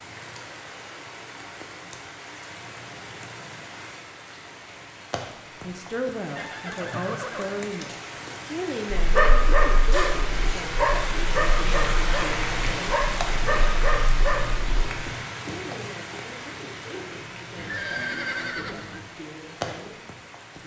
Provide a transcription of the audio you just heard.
and stir well until all is thoroughly mixed. Really now, if you can do it, Mrs. Ashley, suggested Katy to Kate. Really now, if you can do it, suggested Katy fearlessly.